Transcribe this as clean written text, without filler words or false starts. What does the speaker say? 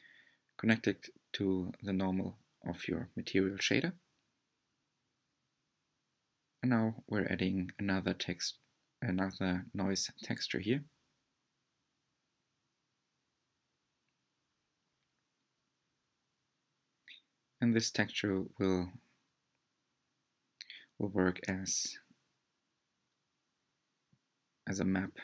Connect it to the normal of your material shader. And now we're adding another noise texture here. And this texture will work as a map